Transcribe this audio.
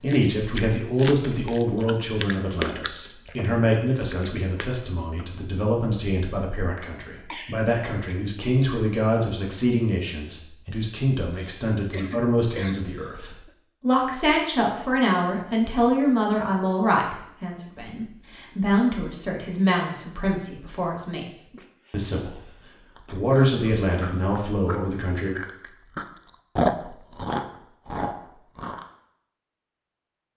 In Egypt, we have the oldest of the Old World children of Atlantis. In her magnificence, we have a testimony to the development attained by the parent country. By that country, whose kings were the gods of succeeding nations, and whose kingdom extended to the uttermost ends of the earth. Lock Sanch up for an hour and tell your mother I'm all right, answered Ben, bound to assert his manly supremacy before his mates. It is simple. The waters of the Atlantic now flow over the country